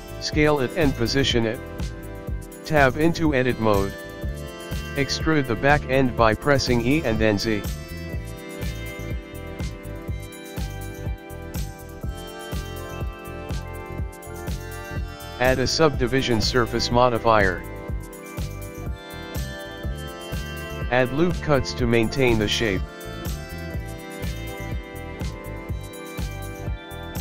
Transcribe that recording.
Scale it and position it. Tab into edit mode. Extrude the back end by pressing E and then Z. Add a subdivision surface modifier. Add loop cuts to maintain the shape.